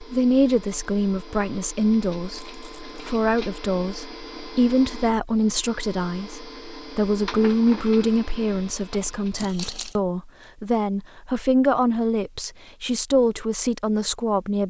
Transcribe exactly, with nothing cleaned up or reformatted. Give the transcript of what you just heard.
They needed this gleam of brightness indoors, for out of doors, even to their uninstructed eyes, there was a gloomy brooding appearance of discontent. Then, her finger on her lips, she stole to a seat on the squab near